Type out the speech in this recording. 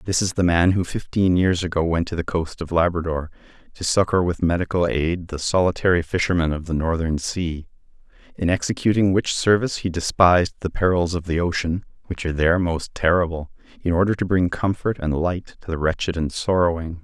This is the man who 15 years ago went to the coast of Labrador to succor with medical aid the solitary fishermen of the northern sea, in executing which service he despised the perils of the ocean, which are there most terrible, in order to bring comfort and light to the wretched and sorrowing.